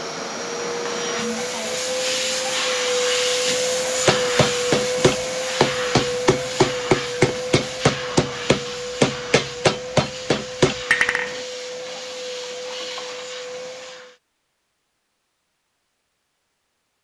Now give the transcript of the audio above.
(no speech)